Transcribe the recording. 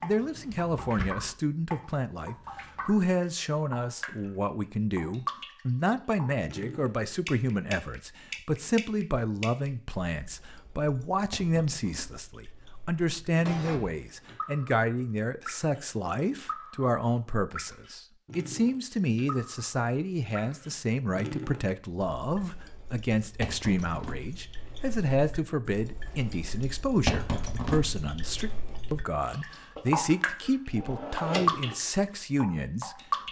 There lives in California a student of plant life who has shown us what we can do, not by magic or by superhuman efforts, but simply by loving plants, by watching them ceaselessly, understanding their ways, and guiding their sex life to our own purposes. It seems to me that society has the same right to protect love against extreme outrage as it has to forbid indecent exposure. A person on the strict of God, they seek to keep people tied in sex unions